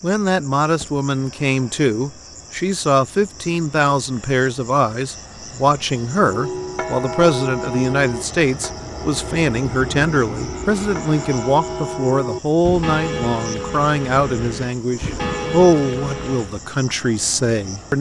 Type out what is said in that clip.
When that modest woman came to, she saw 15,000 pairs of eyes watching her while the President of the United States was fanning her tenderly. President Lincoln walked the floor the whole night long, crying out in his anguish, "Oh, what will the country say?"